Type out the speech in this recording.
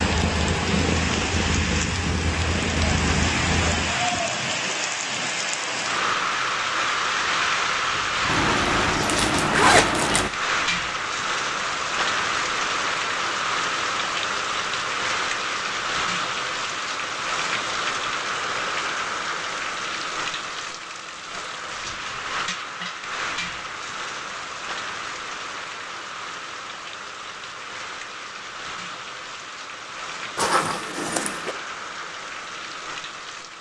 (no speech)